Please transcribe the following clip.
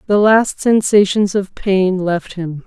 The last sensations of pain left him.